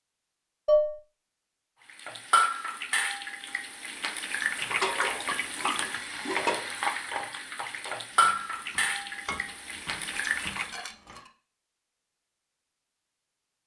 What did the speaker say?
(no speech)